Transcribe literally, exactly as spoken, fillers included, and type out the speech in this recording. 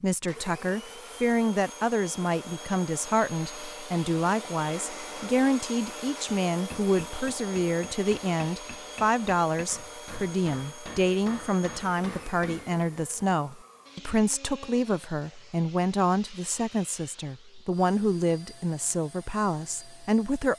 Mister Tucker, fearing that others might become disheartened and do likewise, guaranteed each man who would persevere to the end five dollars per diem, dating from the time the party entered the snow. The prince took leave of her and went on to the second sister, the one who lived in the Silver Palace, and with her